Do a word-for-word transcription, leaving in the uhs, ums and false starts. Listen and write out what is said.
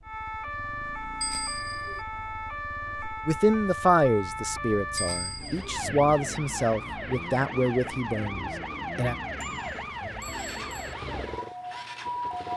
Within the fires the spirits are, each swathes himself with that wherewith he burns, and at